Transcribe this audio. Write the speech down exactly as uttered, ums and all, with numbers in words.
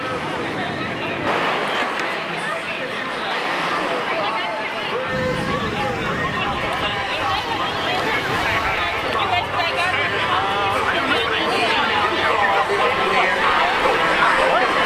(no speech)